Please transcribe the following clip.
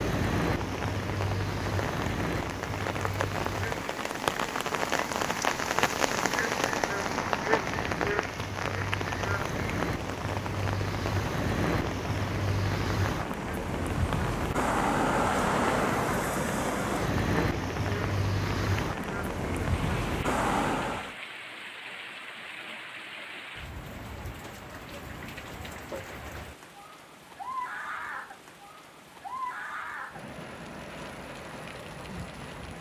(no speech)